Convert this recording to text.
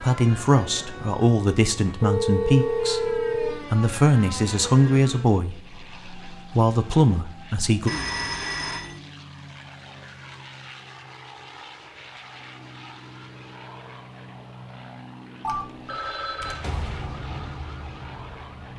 Padding Frost are all the distant mountain peaks, and the furnace is as hungry as a boy, while the plumber, as he